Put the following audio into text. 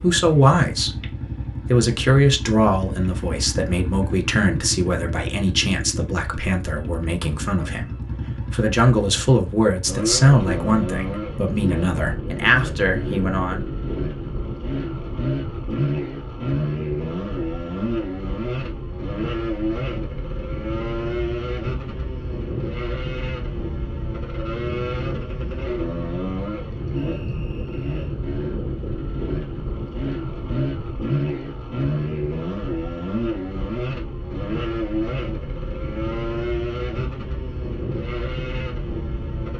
Who so wise?" There was a curious drawl in the voice that made Mowgli turn to see whether by any chance the Black Panther were making fun of him. For the jungle is full of words that sound like one thing, but mean another. And after, he went on,